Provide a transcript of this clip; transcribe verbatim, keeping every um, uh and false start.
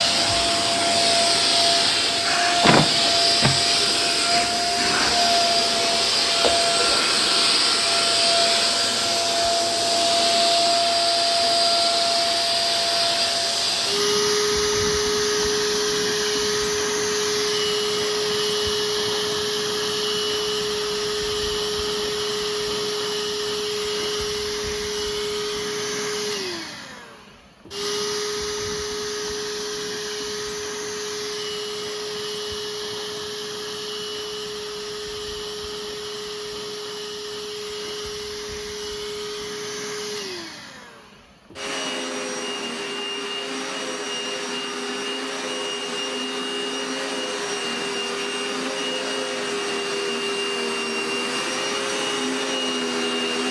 (no speech)